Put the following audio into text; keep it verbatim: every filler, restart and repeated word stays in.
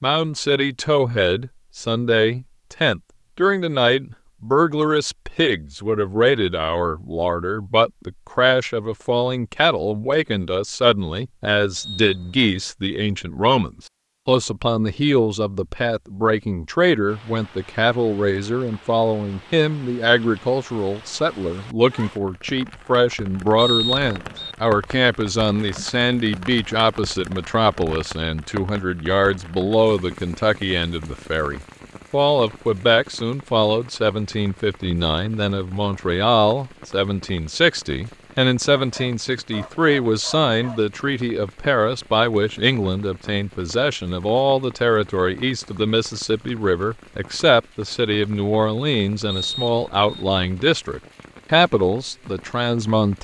Mound City Towhead, Sunday, tenth. During the night, burglarious pigs would have raided our larder, but the crash of a falling kettle wakened us suddenly, as did geese the ancient Romans. Close upon the heels of the path-breaking trader went the cattle-raiser, and following him the agricultural settler, looking for cheap, fresh, and broader lands. Our camp is on the sandy beach opposite Metropolis and two hundred yards below the Kentucky end of the ferry. Fall of Quebec soon followed, seventeen fifty-nine, then of Montreal, seventeen sixty, and in seventeen sixty-three was signed the Treaty of Paris, by which England obtained possession of all the territory east of the Mississippi River except the city of New Orleans and a small outlying district. Capitals, the Transmontane